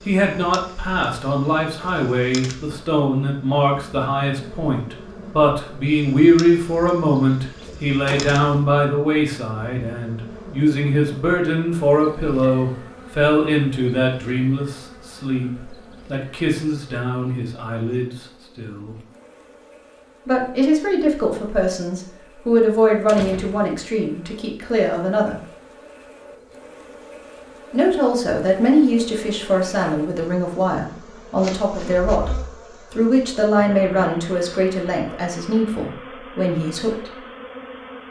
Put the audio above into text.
He had not passed on life's highway the stone that marks the highest point, but being weary for a moment, he lay down by the wayside and, using his burden for a pillow, fell into that dreamless sleep that kisses down his eyelids still. But it is very difficult for persons who would avoid running into one extreme to keep clear of another. Note also that many used to fish for a salmon with a ring of wire on the top of their rod, through which the line may run to as great a length as is needful when he is hooked.